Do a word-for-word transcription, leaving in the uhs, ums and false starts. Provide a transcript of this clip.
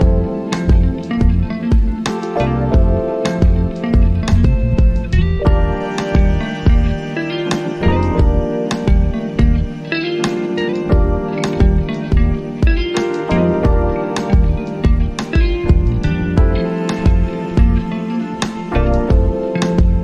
(no speech)